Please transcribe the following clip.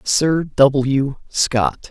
Sir W. Scott.